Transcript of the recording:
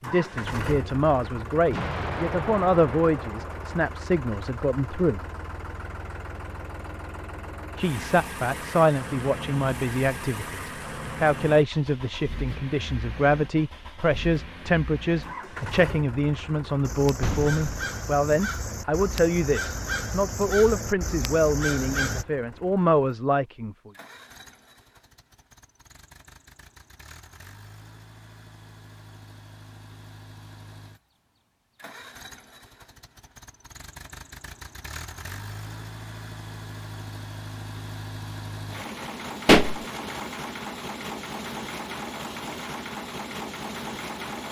The distance from here to Mars was great, yet upon other voyages, Snap's signals had gotten through. She sat back, silently watching my busy activities. Calculations of the shifting conditions of gravity, pressures, temperatures, a checking of the instruments on the board before me. Well then, I will tell you this, not for all of Prince's well-meaning interference or Moa's liking for you.